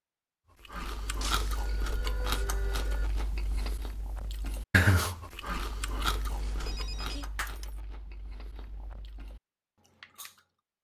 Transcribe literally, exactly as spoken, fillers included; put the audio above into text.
(no speech)